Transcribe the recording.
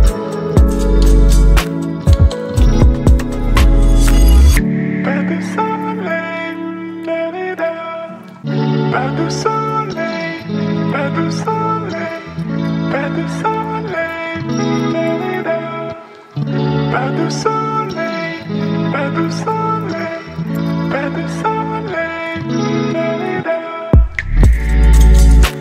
(no speech)